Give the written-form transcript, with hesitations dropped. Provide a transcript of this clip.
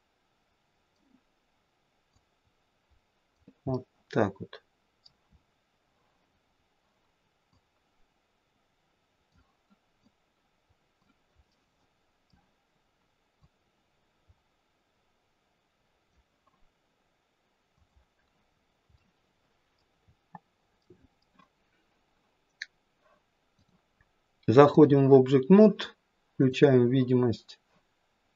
Вот так вот. Заходим в Object Mode, включаем видимость